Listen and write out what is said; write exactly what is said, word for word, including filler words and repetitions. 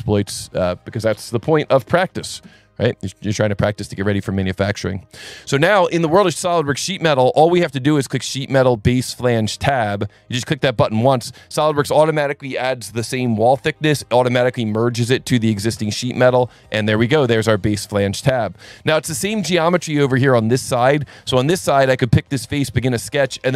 exploits uh, because that's the point of practice, right? You're trying to practice to get ready for manufacturing. So now in the world of SolidWorks sheet metal, all we have to do is click sheet metal base flange tab. You just click that button once. SolidWorks automatically adds the same wall thickness, automatically merges it to the existing sheet metal. And there we go. There's our base flange tab. Now it's the same geometry over here on this side. So on this side, I could pick this face, begin a sketch, and